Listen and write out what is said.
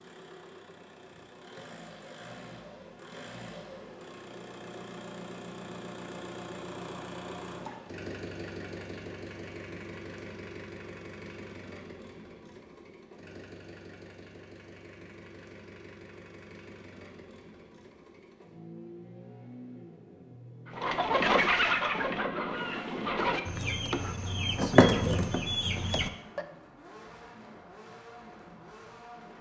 See you later.